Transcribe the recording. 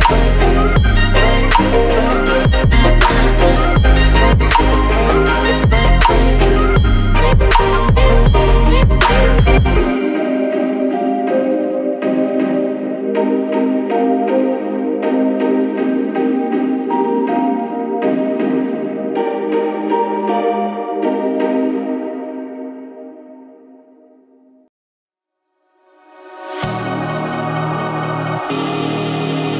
(no speech)